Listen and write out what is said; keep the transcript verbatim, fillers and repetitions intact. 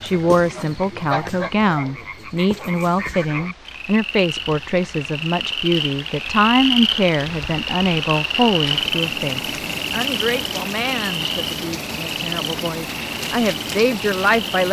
She wore a simple calico gown, neat and well-fitting, and her face bore traces of much beauty that time and care had been unable wholly to efface. "Ungrateful man," said the beast in a terrible voice, "I have saved your life by